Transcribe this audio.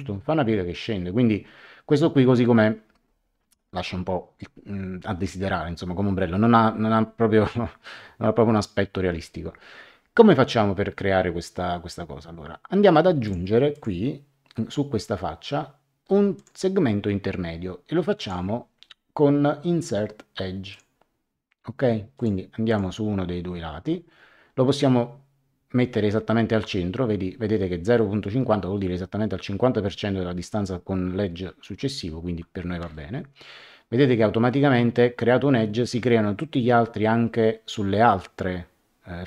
fa una piega che scende, quindi questo qui così come lascia un po' a desiderare, insomma, come ombrello, non ha proprio un aspetto realistico. Come facciamo per creare questa cosa? Allora, andiamo ad aggiungere qui, su questa faccia, un segmento intermedio e lo facciamo con Insert Edge. Ok? Quindi andiamo su uno dei due lati, lo possiamo mettere esattamente al centro, vedete che 0.50 vuol dire esattamente al 50% della distanza con l'edge successivo, quindi per noi va bene. Vedete che automaticamente, creato un edge, si creano tutti gli altri anche sulle altre